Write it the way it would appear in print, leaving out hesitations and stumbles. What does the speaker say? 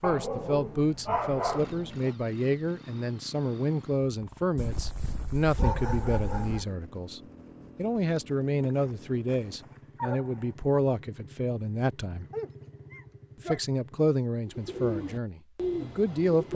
First, the felt boots and felt slippers made by Jaeger, and then summer wind clothes and fur mitts. Nothing could be better than these articles. It only has to remain another 3 days, and it would be poor luck if it failed in that time. Fixing up clothing arrangements for our journey. A good deal of